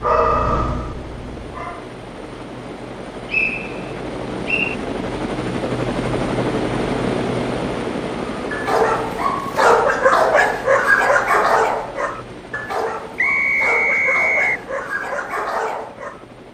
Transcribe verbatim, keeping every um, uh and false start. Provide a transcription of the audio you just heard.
(no speech)